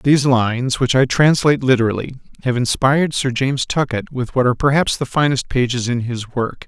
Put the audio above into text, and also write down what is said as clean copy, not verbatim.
These lines, which I translate literally, have inspired Sir James Tuckett with what are perhaps the finest pages in his work,